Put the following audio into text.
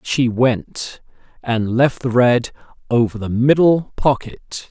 She went and left the red over the middle pocket.